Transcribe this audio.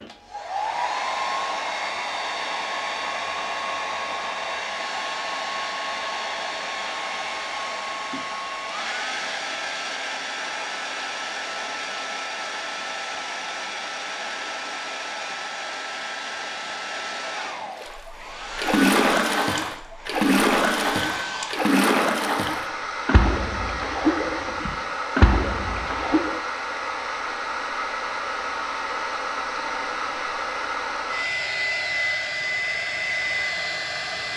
(no speech)